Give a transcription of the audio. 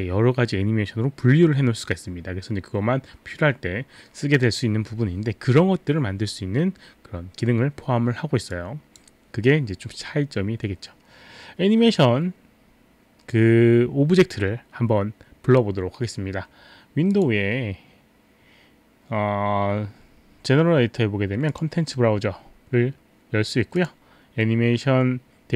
여러 가지 애니메이션으로 분류를 해 놓을 수가 있습니다. 그래서 이제 그것만 필요할 때 쓰게 될 수 있는 부분인데 그런 것들을 만들 수 있는 그런 기능을 포함을 하고 있어요. 그게 이제 좀 차이점이 되겠죠. 애니메이션 그 오브젝트를 한번 불러보도록 하겠습니다. 윈도우에 제너럴 에디터 해 보게 되면 컨텐츠 브라우저를 열 수 있고요. 애니메이션